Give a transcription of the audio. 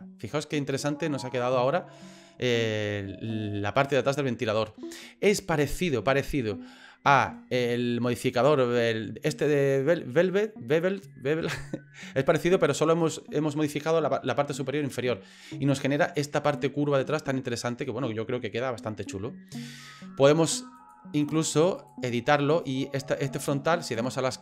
Fijaos qué interesante nos ha quedado ahora la parte de atrás del ventilador. Es parecido a el modificador este de Bevel. Es parecido, pero solo hemos modificado la parte superior e inferior. Y nos genera esta parte curva detrás tan interesante que, bueno, yo creo que queda bastante chulo. Podemos incluso editarlo y este frontal, si damos a